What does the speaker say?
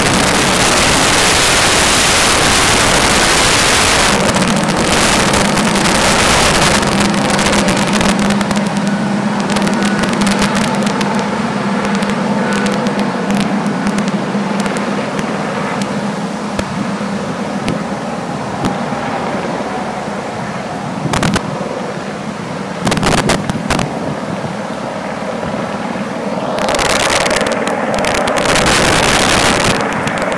(no speech)